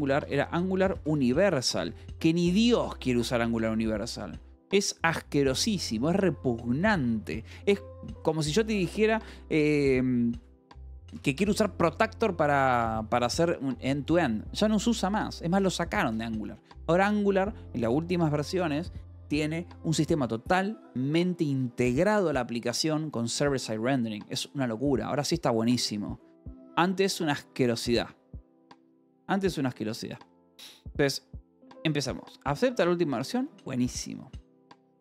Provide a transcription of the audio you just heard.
era Angular Universal, que ni Dios quiere usar Angular Universal. Es asquerosísimo, es repugnante. Es como si yo te dijera que quiero usar Protector para hacer un end-to-end. Ya no se usa más. Es más, lo sacaron de Angular. Ahora Angular, en las últimas versiones, tiene un sistema totalmente integrado a la aplicación con server-side rendering. Es una locura. Ahora sí está buenísimo. Antes una asquerosidad. Entonces, empezamos. ¿Acepta la última versión? Buenísimo.